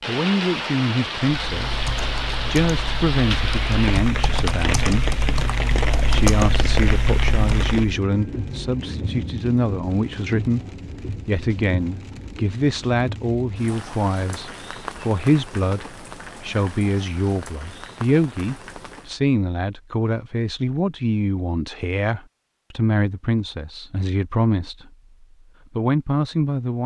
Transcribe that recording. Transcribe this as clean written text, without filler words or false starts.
But when he looked in his princess, just to prevent her becoming anxious about him, she asked to see the potsherd as usual and substituted another on which was written, "Yet again, give this lad all he requires, for his blood shall be as your blood." The yogi, seeing the lad, called out fiercely, "What do you want here?" To marry the princess, as he had promised. But when passing by the